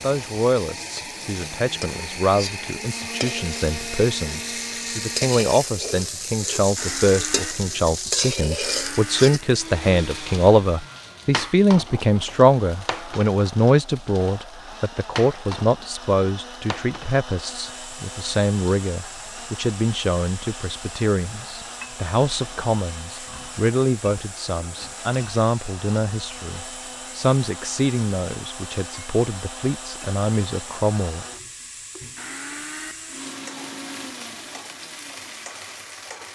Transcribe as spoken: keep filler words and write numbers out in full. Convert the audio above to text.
Those royalists whose attachment was rather to institutions than to persons, to the kingly office than to King Charles the First or King Charles the Second, would soon kiss the hand of King Oliver. These feelings became stronger when it was noised abroad that the court was not disposed to treat Papists with the same rigour which had been shown to Presbyterians. The House of Commons readily voted sums unexampled in our history, sums exceeding those which had supported the fleets and armies of Cromwell.